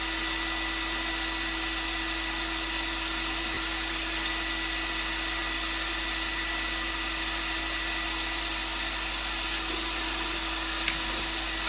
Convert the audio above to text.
(no speech)